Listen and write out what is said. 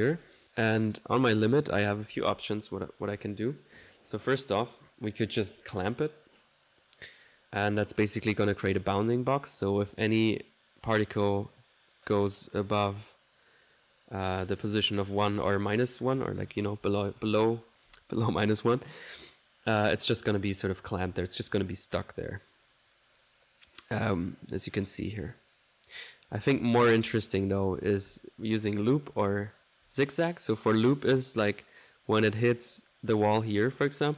here. And on my limit, I have a few options what I can do. So first off, we could just clamp it. And that's basically going to create a bounding box. So if any particle goes above the position of 1 or -1, or like, you know, below -1, it's just going to be sort of clamped there. It's just going to be stuck there, as you can see here. I think more interesting though is using loop or zigzag. So for loop is like when it hits the wall here, for example.